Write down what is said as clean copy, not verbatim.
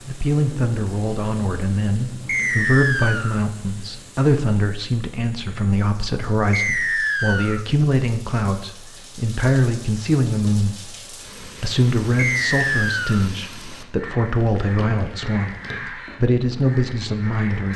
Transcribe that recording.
The pealing thunder rolled onward, and then, reverbed by the mountains, other thunder seemed to answer from the opposite horizon, while the accumulating clouds, entirely concealing the moon, assumed a red, sulphurous tinge that foretold a violent storm. But it is no business of mine to